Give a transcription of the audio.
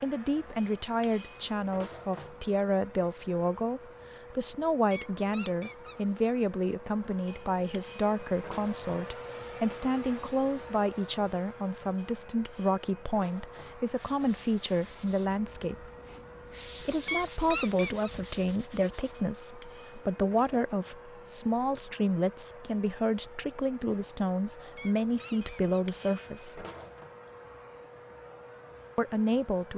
In the deep and retired channels of Tierra del Fuego, the snow-white gander, invariably accompanied by his darker consort, and standing close by each other on some distant rocky point, is a common feature in the landscape. It is not possible to ascertain their thickness, but the water of small streamlets can be heard trickling through the stones many feet below the surface. We're unable to